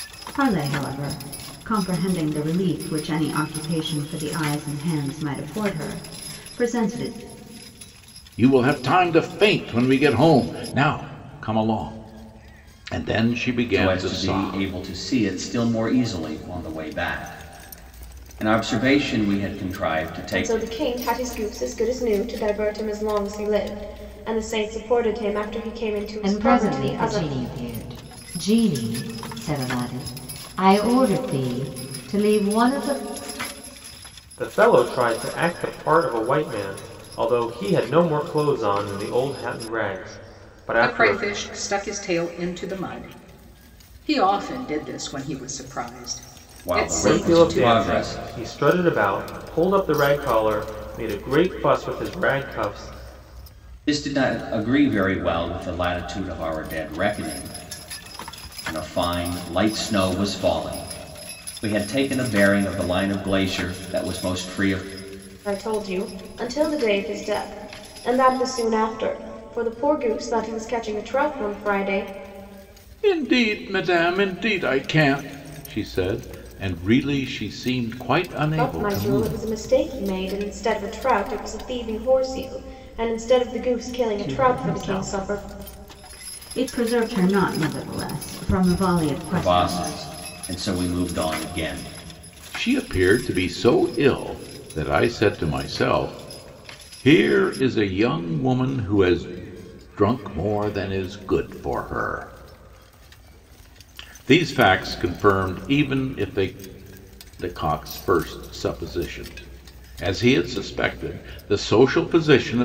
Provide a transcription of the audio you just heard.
Harley, however, comprehending the relief which any occupation for the eyes and hands might afford her, presented it. "You will have time to faint when we get home. Now, come along." And then she began to sob. Be able to see it still more easily on the way back. An observation we had contrived to take. So the king had his goose as good as new to divert him as long as he lived, and the saint supported him after he came into his presently a genie appeared. "Genie," said Aladdin, "I ordered thee to leave one of the..." The fellow tried to act the part of a white man, although he had no more clothes on than the old hat and rags. But after the crayfish stuck his tail into the mud. He often did this when he was surprised. While the great deal of dancing, he strutted about, pulled up the rag collar, made a great fuss with his rag cuffs. This did not agree very well with the latitude of our dead reckoning, and a fine, light snow was falling. We had taken a bearing of the line of glacier that was most free of... I told you, until the day of his death, and that was soon after, for the poor goose thought he was catching a trout one Friday. "Indeed, madame, indeed I can't," she said, and really she seemed quite unable to move. It was a mistake he made, and instead of a trout it was a thieving horse eel, and instead of the goose killing a trout for the king's supper. It preserved her not, nevertheless, from a volley of questions. And so we moved on again. She appeared to be so ill that I said to myself, "Here is a young woman who has drunk more than is good for her." These facts confirmed even if Lecoq's first supposition. As he had suspected, the social position